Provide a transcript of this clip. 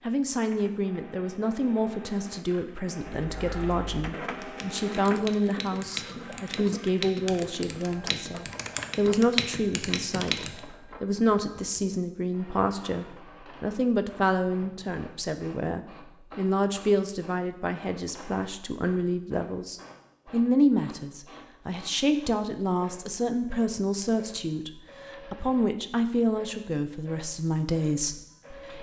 Having signed the agreement, there was nothing more for Tess to do at present than to get a lodging, and she found one in the house at whose gable wall she had warmed herself. There was not a tree within sight. There was not at this season a green pasture, nothing but fallow and turnips everywhere, in large fields divided by hedges plashed to unrelieved levels. In many matters I had shaped out at last a certain personal certitude, upon which I feel I shall go for the rest of my days.